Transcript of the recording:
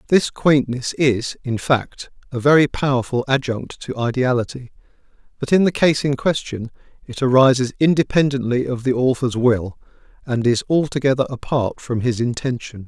This quaintness is, in fact, a very powerful adjunct to ideality, but in the case in question, it arises independently of the author's will and is altogether apart from his intention.